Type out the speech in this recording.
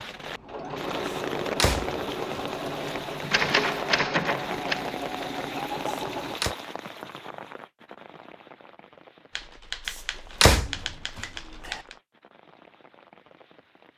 (no speech)